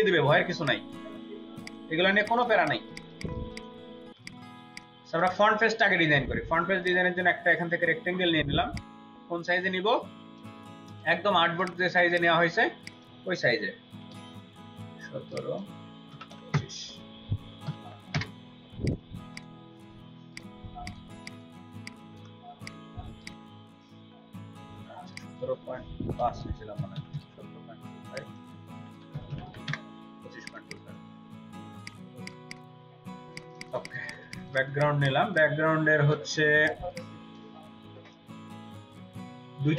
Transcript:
দিবে, ভয়ের কিছু নাই, এগুলো নিয়ে কোনো প্যারা নাই। আমরা ফন্ট ফেসটা আগে ডিজাইন করি। ফন্ট ফেস ডিজাইনের জন্য একটা এখান থেকে রেক্টেঙ্গেল নিয়ে নিলাম। কোন সাইজে নিব? একদম আর্টবোর্ড যে সাইজে নেওয়া হয়েছে ওই সাইজে, 17 25। ওকে, ব্যাকগ্রাউন্ড নিলাম। ব্যাকগ্রাউন্ডের হচ্ছে